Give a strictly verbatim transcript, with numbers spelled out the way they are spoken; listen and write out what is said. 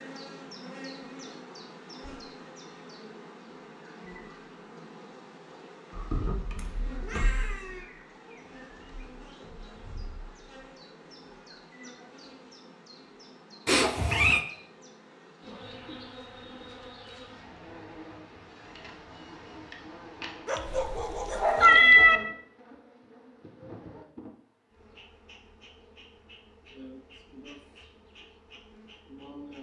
(no speech)